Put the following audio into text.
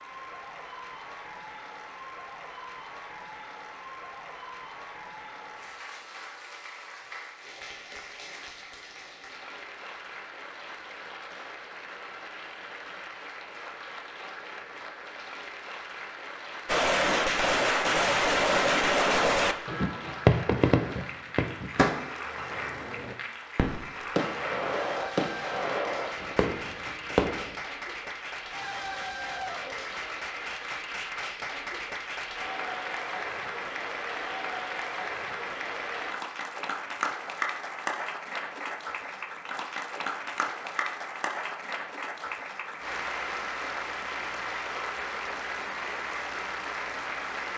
(no speech)